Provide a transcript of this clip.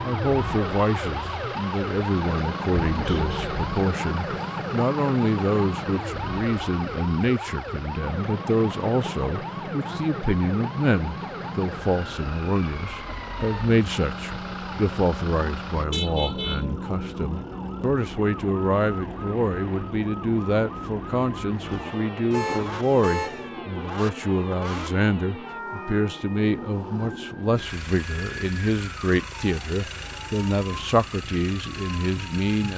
also vices, but everyone according to its proportion, not only those which reason and nature condemn, but those also which the opinion of men, though false and erroneous, have made such, if authorized by law and custom. The shortest way to arrive at glory would be to do that for conscience which we do for glory, and the virtue of Alexander appears to me of much less vigor in his great theater than that of Socrates in his mean